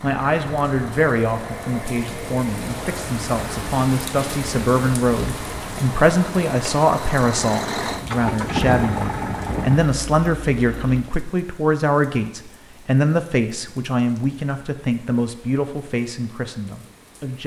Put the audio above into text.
My eyes wandered very often from the page before me and fixed themselves upon this dusty suburban road, and presently I saw a parasol, rather a shabby one, and then a slender figure coming quickly towards our gate, and then the face, which I am weak enough to think the most beautiful face in Christendom.